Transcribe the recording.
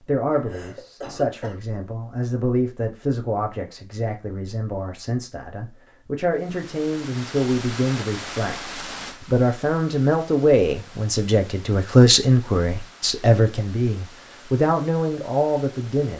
There are beliefs, such, for example, as the belief that physical objects exactly resemble our sense data, which are entertained until we begin to reflect, but are found to melt away when subjected to a close inquiry, as ever can be, without knowing all that the dim